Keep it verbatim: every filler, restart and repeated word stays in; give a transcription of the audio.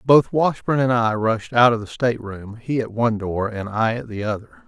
Both Washburn and I rushed out of the stateroom, he at one door and I at the other.